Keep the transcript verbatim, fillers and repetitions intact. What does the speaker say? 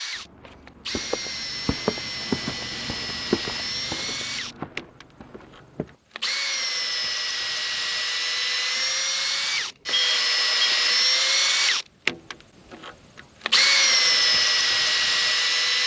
(no speech)